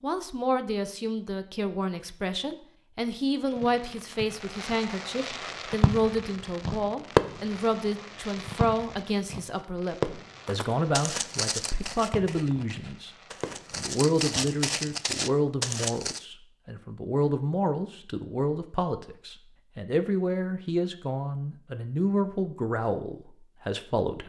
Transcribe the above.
Once more they assumed the careworn expression, and he even wiped his face with his handkerchief, then rolled it into a ball and rubbed it to and fro against his upper lip. Has gone about like a pickpocket of illusions, from the world of literature to the world of morals, and from the world of morals to the world of politics. And everywhere he has gone, an innumerable growl has followed him.